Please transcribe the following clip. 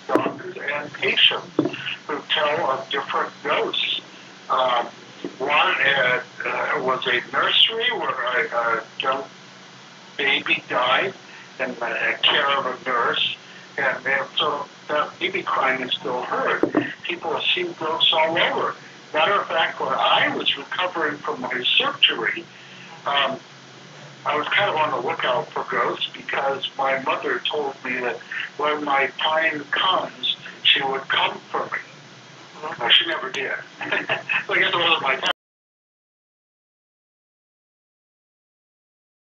doctors and patients who tell of different ghosts. One was a nursery where a young baby died in the care of a nurse, and so that baby crying is still heard. People have seen ghosts all over. Matter of fact, when I was recovering from my surgery, I was kind of on the lookout for ghosts because my mother told me that when my time comes, she would come for me. Well, she never did. I guess it wasn't my time.